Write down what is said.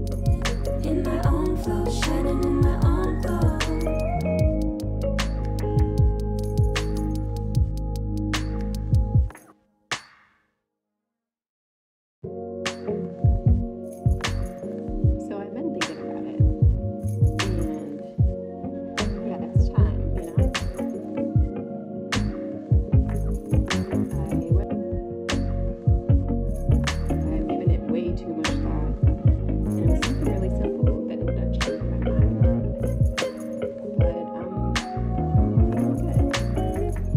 In my own flow, shining in my own glow. So I've been thinking about it, and yeah, it's time, you know. I've given it way too much thought, and it was something really simple that ended up changing my mind. But I'm feeling good.